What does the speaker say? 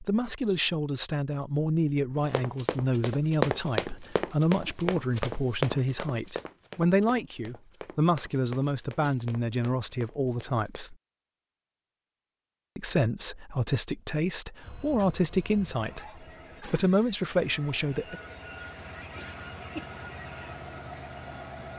The muscular shoulders stand out more nearly at right angles than those of any other type, and are much broader in proportion to his height. When they like you, the musculars are the most abandoned in their generosity of all the types. Sense, artistic taste, or artistic insight. But a moment's reflection will show that